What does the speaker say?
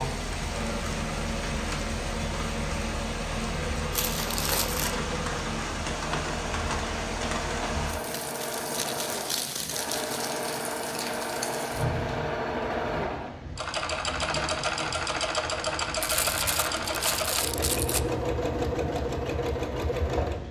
(no speech)